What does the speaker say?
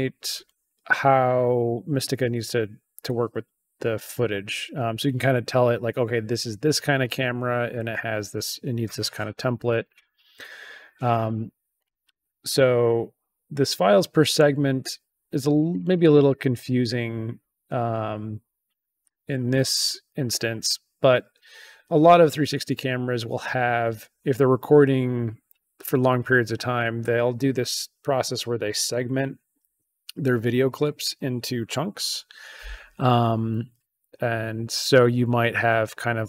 how Mystica needs to work with the footage. So you can kind of tell it like, okay, this is this kind of camera and it needs this kind of template. So this files per segment is maybe a little confusing in this instance, but a lot of 360 cameras will have, if they're recording for long periods of time, they'll do this process where they segment their video clips into chunks. And so you might have kind of